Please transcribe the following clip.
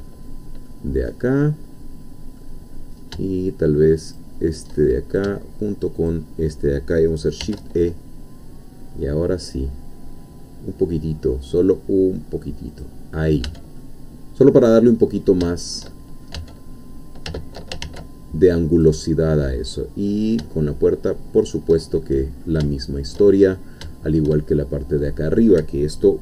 de acá y tal vez este de acá junto con este de acá, y vamos a hacer Shift E, y ahora sí, un poquitito, solo un poquitito, ahí, solo para darle un poquito más de angulosidad a eso. Y con la puerta, por supuesto que la misma historia, al igual que la parte de acá arriba, que esto